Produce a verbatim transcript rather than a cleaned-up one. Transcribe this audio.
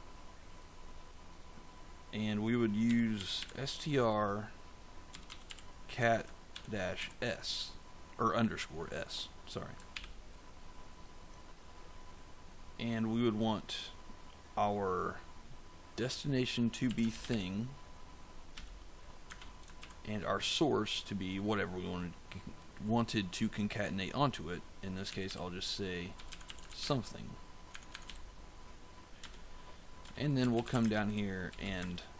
and we would use str cat dash s or underscore s, sorry, and we would want our destination to be thing and our source to be whatever we wanted wanted to concatenate onto it. In this case, I'll just say something, and then we'll come down here and